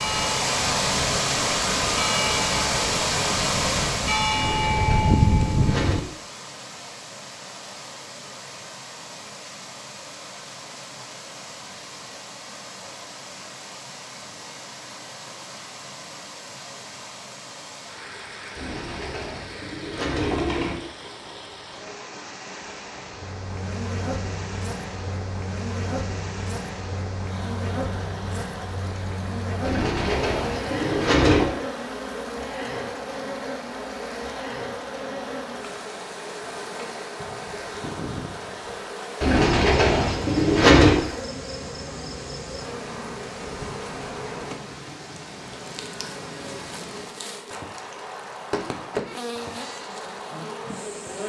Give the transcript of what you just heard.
(no speech)